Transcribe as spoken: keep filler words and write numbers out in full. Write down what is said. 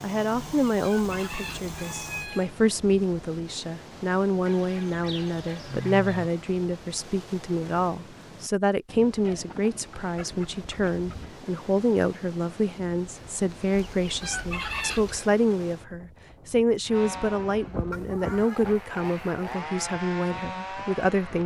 I had often in my own mind pictured this, my first meeting with Alicia, now in one way, now in another, but never had I dreamed of her speaking to me at all, so that it came to me as a great surprise when she turned, and holding out her lovely hands, said very graciously, spoke slightingly of her, saying that she was but a light woman, and that no good would come of my Uncle Hugh's having wed her, with other things